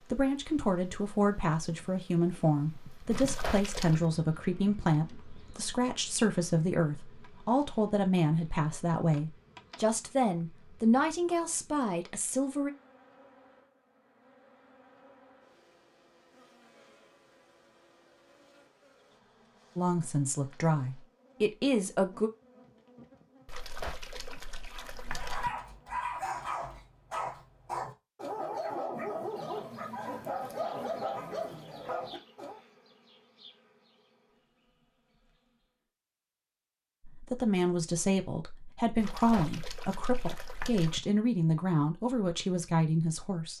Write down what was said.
The branch contorted to afford passage for a human form, the displaced tendrils of a creeping plant, the scratched surface of the earth, all told that a man had passed that way. Just then, the nightingale spied a silvery... long since looked dry. It is a good... that the man was disabled, had been crawling, a cripple, engaged in reading the ground over which he was guiding his horse.